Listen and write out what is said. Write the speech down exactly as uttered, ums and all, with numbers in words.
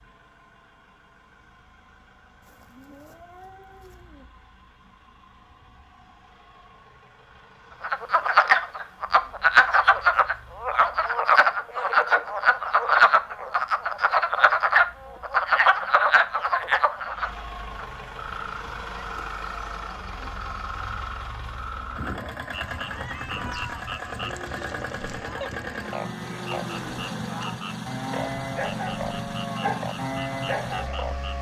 (no speech)